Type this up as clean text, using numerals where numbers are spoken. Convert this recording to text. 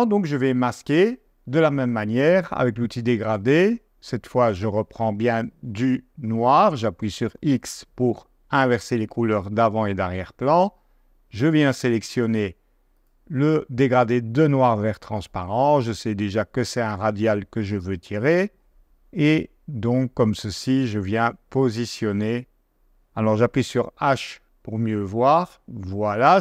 Donc, je vais masquer de la même manière avec l'outil dégradé. Cette fois, je reprends bien du noir. J'appuie sur X pour inverser les couleurs d'avant et d'arrière-plan. Je viens sélectionner le dégradé de noir vers transparent. Je sais déjà que c'est un radial que je veux tirer. Et donc, comme ceci, je viens positionner. Alors, j'appuie sur H pour mieux voir. Voilà.